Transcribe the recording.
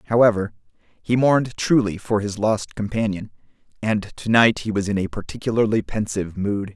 However, he mourned truly for his lost companion, and tonight he was in a particularly pensive mood.